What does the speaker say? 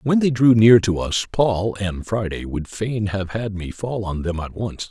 When they drew near to us, Paul and Friday would fain have had me fall on them at once.